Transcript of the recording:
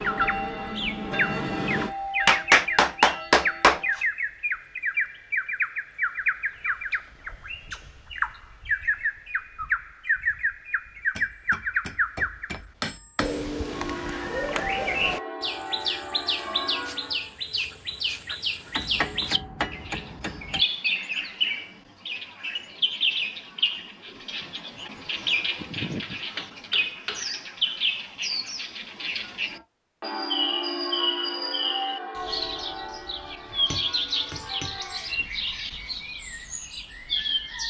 (no speech)